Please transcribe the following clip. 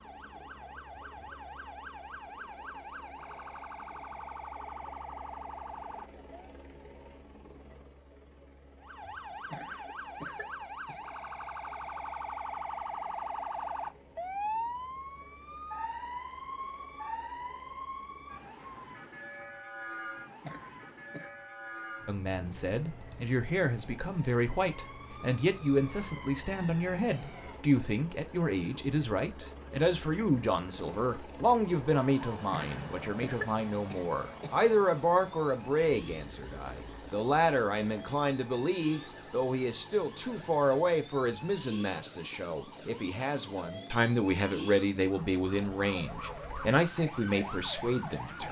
young man said, "and your hair has become very white, and yet you incessantly stand on your head. Do you think, at your age, it is right?" "And as for you, John Silver, long you've been a mate of mine, but you're mate of mine no more." "Either a bark or a brag," answered I. "The latter I'm inclined to believe, though he is still too far away for his mizzenmast to show, if he has one. Time that we have it ready they will be within range, and I think we may persuade them to turn."